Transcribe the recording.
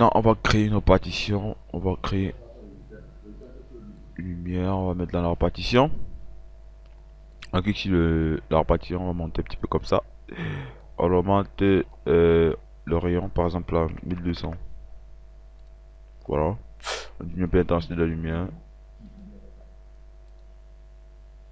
Non, on va créer une partition. On va créer une lumière. On va mettre dans la répartition. On clique sur la répartition. On va monter un petit peu comme ça. On augmente le rayon par exemple à 1200. Voilà. On diminue un peu l'intensité de la lumière.